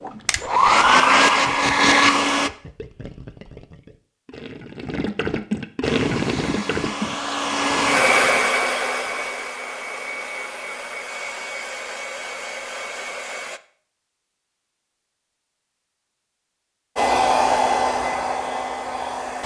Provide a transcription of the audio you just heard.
(no speech)